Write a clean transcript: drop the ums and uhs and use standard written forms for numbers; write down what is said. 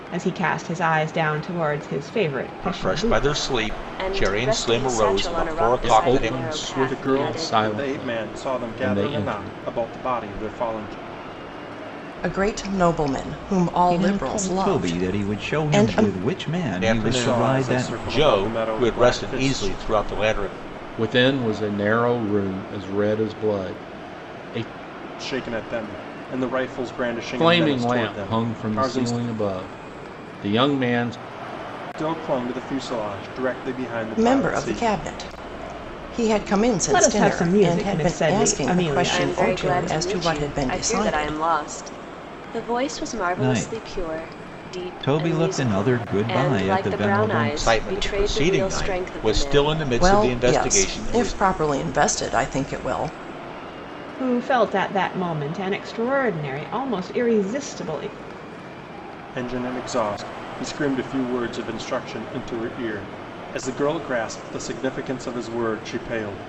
as he cast his eyes down towards his favorite Peshwa. Refreshed by their sleep, Jerry and Slim arose about 4 o'clock that evening. With the girl silent. The ape-man saw them gather in a knot about the body of their fallen king. A great nobleman whom all liberals loved, Toby that he would show him with which man he would survive that. Joe, who had rested easily throughout the latter. Within was a narrow room as red as blood. Shaken at them, and the rifles brandishing flaming lamp hung from the ceiling above. The young man still clung to the fuselage directly behind the member of the cabinet. He had come in since dinner and had been asking a question or two as to what had been decided. I fear that I am lost. The voice was marvelously pure, deep, Toby looked another goodbye at the venerable excitement. The preceding night was still in the midst of the investigation. Yes, if properly invested, I think it will. Who felt at that moment an extraordinary, almost irresistible engine and exhaust. He screamed a few words of instruction into her ear. As the girl grasped the significance of his word, she paled.